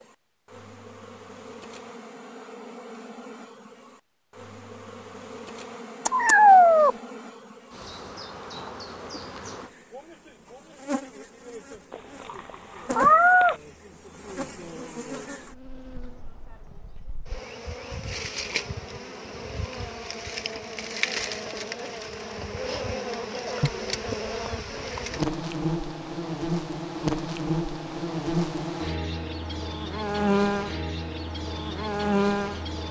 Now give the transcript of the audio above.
(no speech)